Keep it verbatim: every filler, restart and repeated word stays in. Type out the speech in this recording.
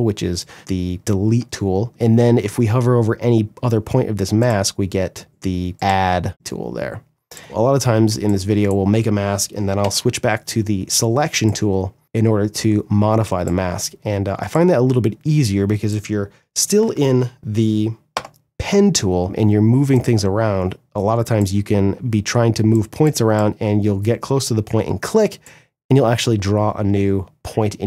which is the delete tool. And then if we hover over any other point of this mask, we get the add tool there. A lot of times in this video, we'll make a mask and then I'll switch back to the selection tool in order to modify the mask. And uh, I find that a little bit easier because if you're still in the pen tool and you're moving things around, a lot of times you can be trying to move points around and you'll get close to the point and click, and you'll actually draw a new point in